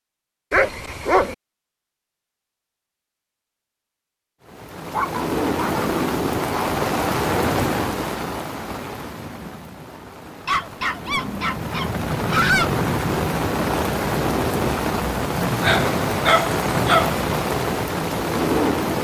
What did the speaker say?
(no speech)